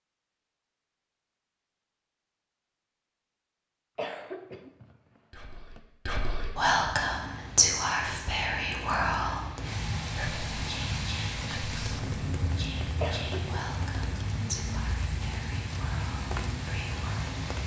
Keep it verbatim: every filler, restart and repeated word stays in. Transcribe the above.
Welcome to our fairy world. Welcome to our fairy world. Free world.